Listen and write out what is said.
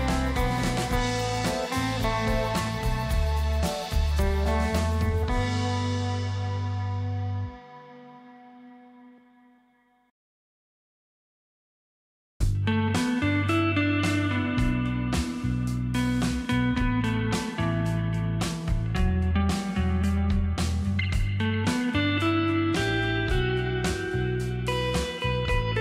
(no speech)